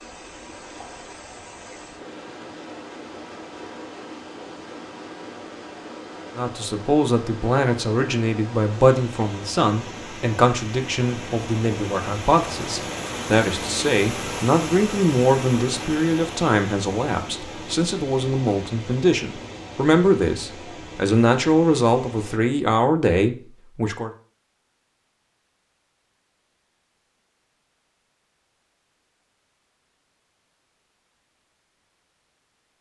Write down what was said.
Now, to suppose that the planets originated by budding from the Sun, in contradiction of the nebular hypothesis, that is to say, not greatly more than this period of time has elapsed since it was in a molten condition. Remember this, as a natural result of a 3-hour day, which